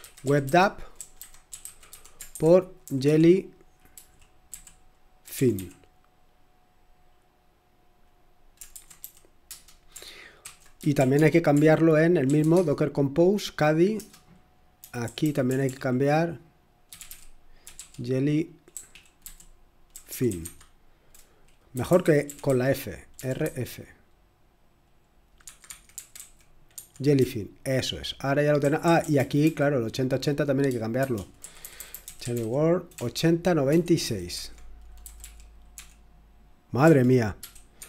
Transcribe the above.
WebDAV por Jellyfin. Y también hay que cambiarlo en el mismo Docker Compose, Caddy. Aquí también hay que cambiar Jellyfin. Mejor que con la F, RF. Jellyfin, eso es. Ahora ya lo tenemos. Ah, y aquí, claro, el 8080 también hay que cambiarlo. Word 8096. Madre mía.